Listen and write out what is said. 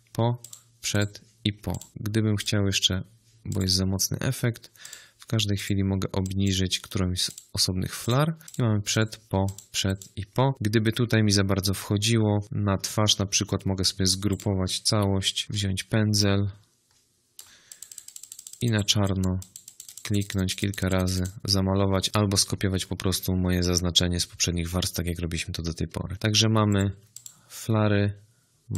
po, przed i po. Gdybym chciał jeszcze, bo jest za mocny efekt, w każdej chwili mogę obniżyć którąś z osobnych flar i mamy przed i po. Gdyby tutaj mi za bardzo wchodziło na twarz, na przykład mogę sobie zgrupować całość, wziąć pędzel i na czarno kliknąć kilka razy, zamalować albo skopiować po prostu moje zaznaczenie z poprzednich warstw, tak jak robiliśmy to do tej pory. Także mamy flary,